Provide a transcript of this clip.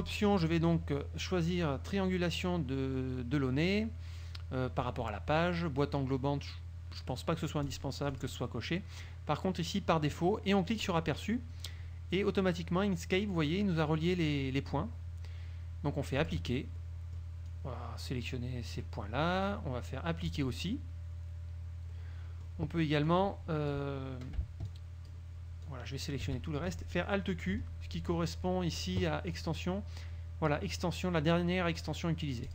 option, je vais donc choisir triangulation de Launay par rapport à la page. Boîte englobante, je ne pense pas que ce soit indispensable que ce soit coché. Par contre ici par défaut, et on clique sur aperçu et automatiquement Inkscape, vous voyez, il nous a relié les points. Donc on fait appliquer, on va sélectionner ces points là, on va faire appliquer aussi. On peut également, voilà, je vais sélectionner tout le reste, faire Alt Q, ce qui correspond ici à extension. Voilà, extension, la dernière extension utilisée.